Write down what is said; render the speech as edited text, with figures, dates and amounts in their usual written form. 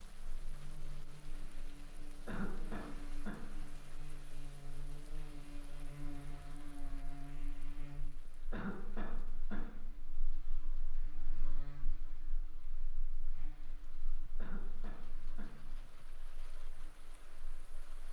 (no speech)